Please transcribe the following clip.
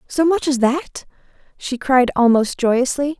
So much as that?" she cried almost joyously.